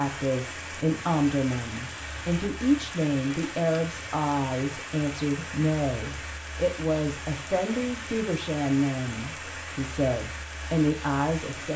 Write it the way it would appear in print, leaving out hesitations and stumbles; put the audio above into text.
active in Omdurman, and to each name the Arab's eyes answered no. It was Effendi Feversham then, he said, and the eyes of